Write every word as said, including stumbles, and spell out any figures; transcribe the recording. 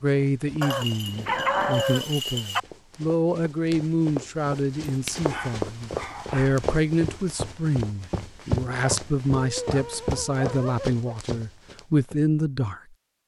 Grey the evening, like an opal, lo, a grey moon shrouded in sea fog, air pregnant with spring, rasp of my steps beside the lapping water, within the dark.